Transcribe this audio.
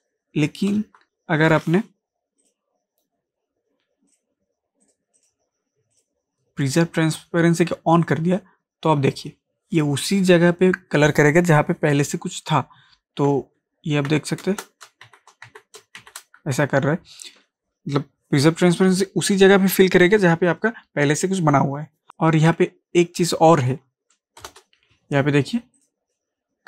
लेकिन अगर आपने प्रिजर्व ट्रांसपेरेंसी के ऑन कर दिया तो आप देखिए ये उसी जगह पे कलर करेगा जहाँ पे पहले से कुछ था। तो ये आप देख सकते हैं ऐसा कर रहा है, मतलब प्रिजर्व ट्रांसपेरेंसी उसी जगह पे फिल करेगा जहाँ पे आपका पहले से कुछ बना हुआ है। और यहाँ पे एक चीज़ और है, यहाँ पे देखिए